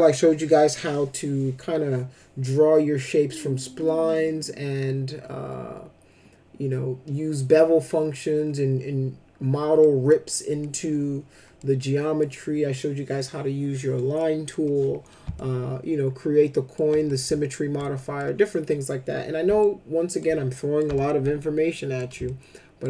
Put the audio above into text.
I showed you guys how to kind of draw your shapes from splines and, you know, use bevel functions and model rips into the geometry. I showed you guys how to use your line tool, you know, create the coin, the symmetry modifier, different things like that. And I know, once again, I'm throwing a lot of information at you, but